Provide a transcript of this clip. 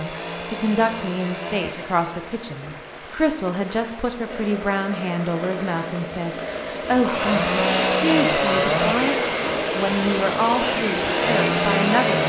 to conduct me in state across the kitchen. Crystal had just put her pretty brown hand over his mouth and said, "Oh, thank you, do play the cornet," when we were all three disturbed by another